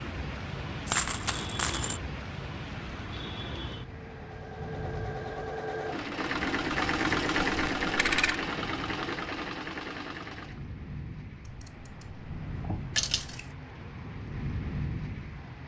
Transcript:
(no speech)